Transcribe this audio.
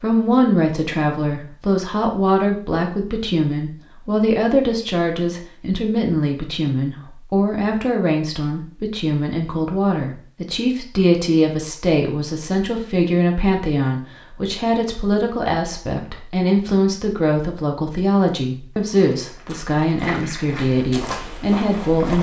From one, writes a traveller, flows hot water black with bitumen, while the other discharges intermittently bitumen, or, after a rainstorm, bitumen and cold water. The chief deity of a state was the central figure in a pantheon which had its political aspect and influenced the growth of local theology. Of Zeus, the sky and atmosphere deity, and had bull and